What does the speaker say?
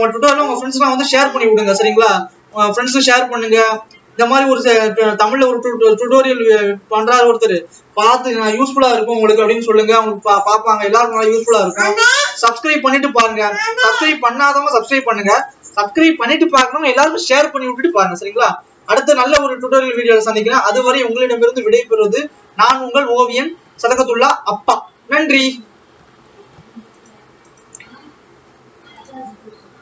tutorial உங்க ஃப்ரெண்ட்ஸ்லாம் வந்து ஷேர் பண்ணி விடுங்க சரிங்களா ஃப்ரெண்ட்ஸ்க்கு ஷேர் பண்ணுங்க இந்த மாதிரி ஒரு தமிழ்ல ஒரு டுட்டோரியல் பண்றாரு ஒருத்தர் பார்த்து யூஸ்ஃபுல்லா இருக்கும் உங்களுக்கு அப்படின்னு சொல்லுங்க அவங்க பாப்பாங்க எல்லாருக்கும் நல்லா யூஸ்ஃபுல்லா இருக்கும் சப்ஸ்கிரைப் பண்ணிட்டு பாருங்க சப்ஸ்கிரைப் பண்ணாதவங்க சப்ஸ்கிரைப் பண்ணுங்க சப்ஸ்கிரைப் பண்ணிட்டு பார்க்கணும் எல்லாருக்கும் ஷேர் பண்ணி விட்டுட்டு பாருங்க சரிங்களா அடுத்த நல்ல ஒரு டுட்டோரியல் வீடியோல சந்திக்கிறேன் அதுவரை உங்களிடமிருந்து விடைபெறுவது நான் உங்கள் ஓவியன் சதகத்துல்லா அப்பா நன்றி